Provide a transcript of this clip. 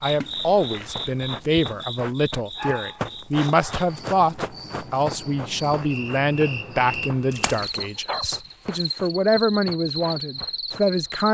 I have always been in favor of a little theory. We must have thought, else we shall be landed back in the Dark Ages. For whatever money was wanted, so that his